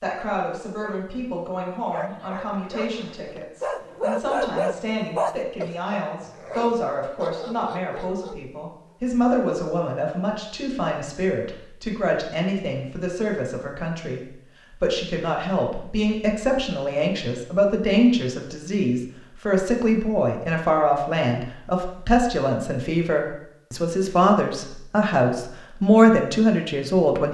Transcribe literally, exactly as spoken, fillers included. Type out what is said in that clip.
that crowd of suburban people going home on commutation tickets, and sometimes standing thick in the aisles. Those are, of course, not Mariposa people. His mother was a woman of much too fine a spirit to grudge anything for the service of her country, but she could not help being exceptionally anxious about the dangers of disease for a sickly boy in a far-off land of pestilence and fever. This was his father's, a house more than two hundred years old when